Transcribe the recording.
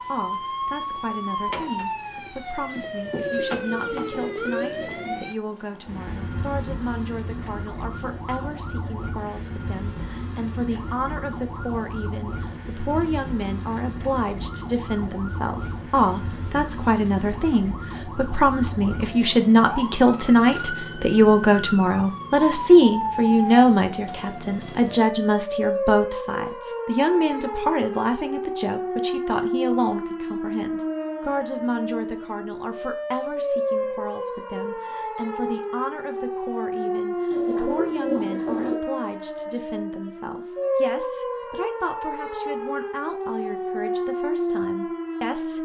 Ah, that's quite another thing. But promise me, if you should not be killed tonight, that you will go tomorrow. Guards of Monsieur the Cardinal are forever seeking quarrels with them, and for the honor of the corps even, the poor young men are obliged to defend themselves. Ah, that's quite another thing. But promise me, if you should not be killed tonight, that you will go tomorrow. Let us see, for you know, my dear captain, a judge must hear both sides. The young man departed, laughing at the joke, which he thought he alone could comprehend. Guards of Monsieur the Cardinal are forever seeking quarrels with them, and for the honor of the corps even, the poor young men are obliged to defend themselves. Yes, but I thought perhaps you had worn out all your courage the first time. Yes,